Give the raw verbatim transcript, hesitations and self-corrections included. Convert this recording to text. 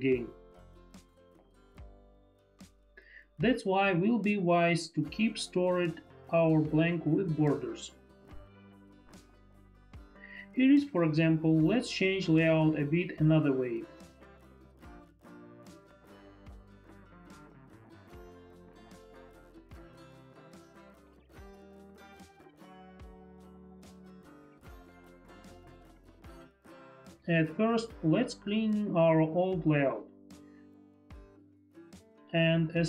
gain. That's why it will be wise to keep stored our blank with borders. Here is, for example, let's change layout a bit another way. At first, let's clean our old layout. And as